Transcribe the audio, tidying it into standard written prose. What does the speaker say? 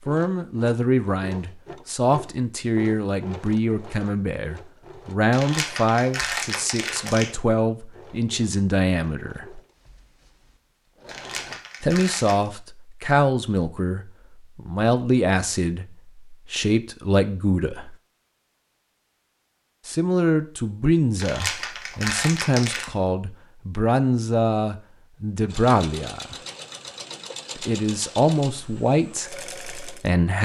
Firm, leathery rind, soft interior like brie or camembert, round 5 to 6 by 12 inches in diameter. Temi-soft, cow's milker, mildly acid, shaped like Gouda. Similar to brinza and sometimes called branza de Braglia. It is almost white and